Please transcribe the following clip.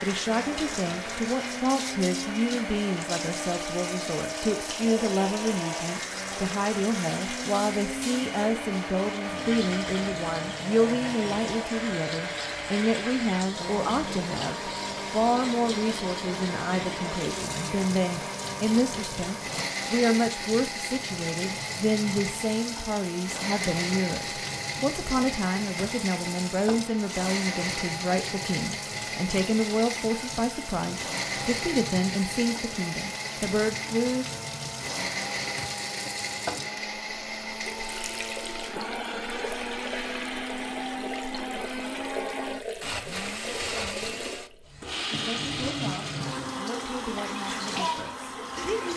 It is striking to think to what falsehoods human beings like ourselves will resort, to excuse a love of amusement, to hide ill health, while they see us indulging feelings in the one, yielding lightly to the other, and yet we have, or ought to have, far more resources in either contagion than they. In this respect, we are much worse situated than the same parties have been in Europe. Once upon a time, a wicked nobleman rose in rebellion against his rightful king, and taking the royal forces by surprise, defeated them and seized the kingdom. The bird flew